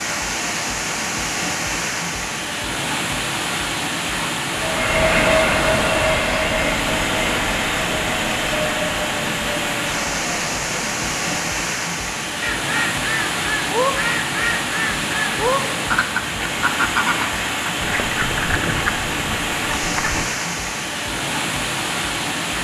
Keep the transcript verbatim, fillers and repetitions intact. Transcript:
(no speech)